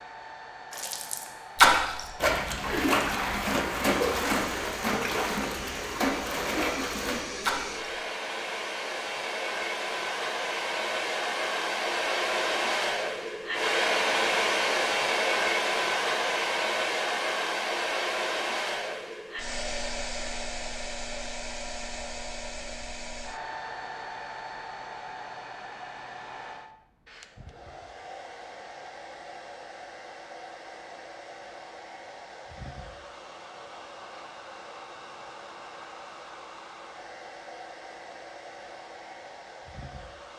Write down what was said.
(no speech)